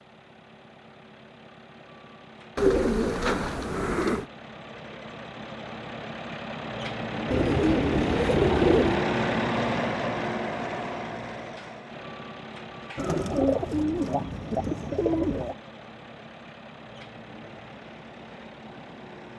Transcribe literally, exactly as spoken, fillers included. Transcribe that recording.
(no speech)